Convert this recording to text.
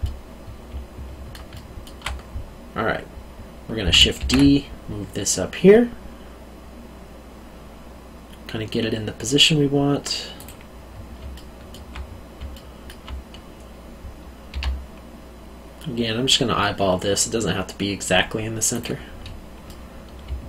Alright, we're going to Shift D, move this up here, kind of get it in the position we want. Again, I'm just going to eyeball this. It doesn't have to be exactly in the center.